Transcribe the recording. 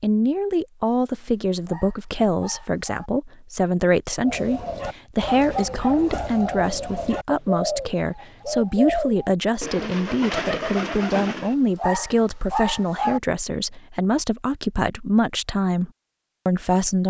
In nearly all the figures of the Book of Kells, for example, 7th or 8th century, the hair is combed and dressed with the utmost care, so beautifully adjusted indeed that it could have been done only by skilled professional hairdressers and must have occupied much time. Fastened